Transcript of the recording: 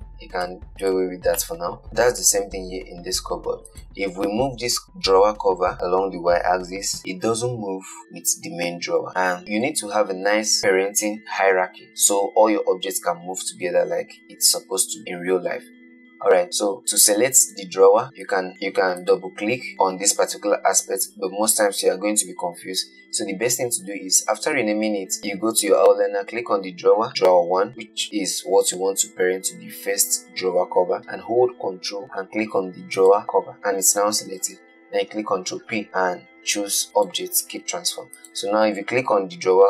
you can do away with that for now. That's the same thing here in this cupboard. If we move this drawer cover along the y-axis, it doesn't move with the main drawer. And you need to have a nice parenting hierarchy so all your objects can move together like it's supposed to in real life. Alright, so to select the drawer, you can double click on this particular aspect, but most times you are going to be confused. So the best thing to do is, after renaming it, you go to your outliner, click on the drawer 1, which is what you want to parent to the first drawer cover, and hold Ctrl and click on the drawer cover, and it's now selected. Then click Ctrl P and choose Object Keep Transform. So now if you click on the drawer